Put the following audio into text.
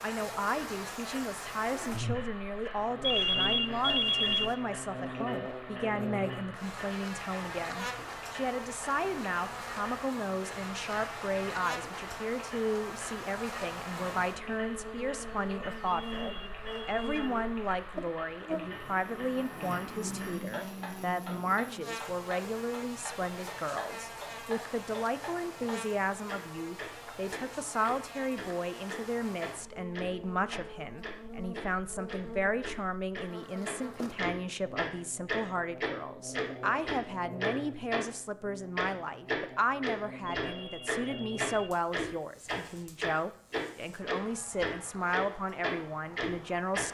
I know I do, teaching those tiresome children nearly all day when I'm longing to enjoy myself at home, began Meg in the complaining tone again. She had a decided mouth, comical nose, and sharp gray eyes which appeared to see everything and were by turns fierce, funny, or thoughtful. Everyone liked Laurie, and he privately informed his tutor that the Marches were regularly splendid girls. With the delightful enthusiasm of youth, they took the solitary boy into their midst and made much of him, and he found something very charming in the innocent companionship of these simple-hearted girls. I have had many pairs of slippers in my life, but I never had any that suited me so well as yours, continued Joe, and could only sit and smile upon everyone in a general